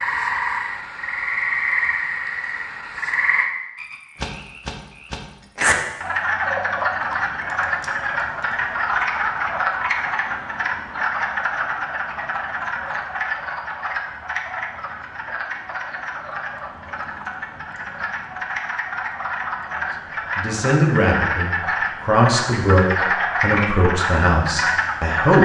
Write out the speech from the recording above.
Descended rapidly, crossed the brook, and approached the house. I hope